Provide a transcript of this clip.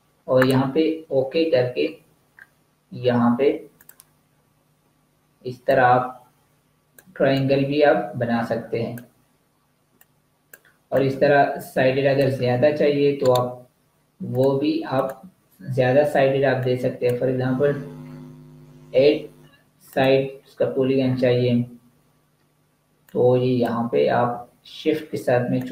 और यहाँ पे ओके करके यहाँ पे इस तरह आप ट्रायंगल भी आप बना सकते हैं। और इस तरह साइडेड अगर ज़्यादा चाहिए तो आप वो भी आप ज़्यादा साइडेड आप दे सकते हैं। फॉर एग्जांपल 8 साइड उसका पॉलीगन चाहिए तो ये यहाँ पे आप शिफ्ट के साथ में